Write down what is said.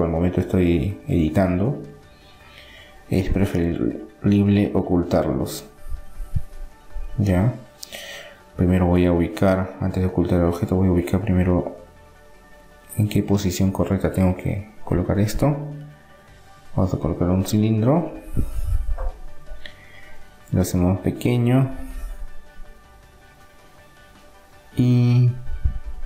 Por el momento estoy editando. Es preferible ocultarlos. Ya. Primero voy a ubicar, antes de ocultar el objeto, voy a ubicar primero en qué posición correcta tengo que colocar esto. Vamos a colocar un cilindro. Lo hacemos pequeño. Y